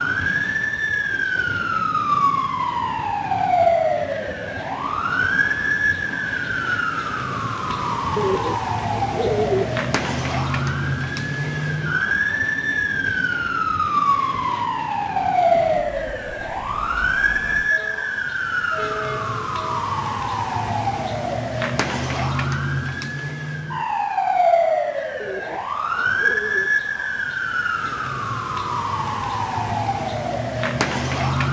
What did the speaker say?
(no speech)